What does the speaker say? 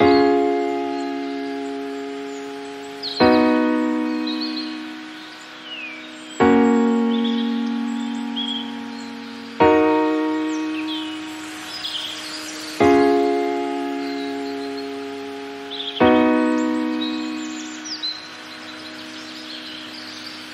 (no speech)